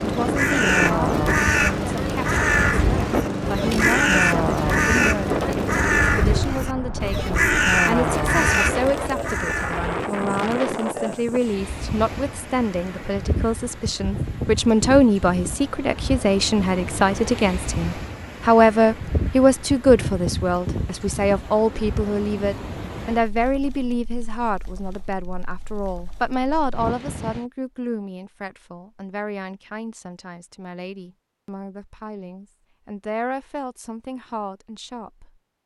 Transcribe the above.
But he the mission was undertaken, and its success was so acceptable to the runners. Morano was instantly released, notwithstanding the political suspicions which Montoni by his secret accusation had excited against him. However, he was too good for this world, as we say of all people who leave it, and I verily believe his heart was not a bad one after all. But my lord all of a sudden grew gloomy and fretful, and very unkind sometimes to my lady, among the pilings, and there I felt something hard and sharp.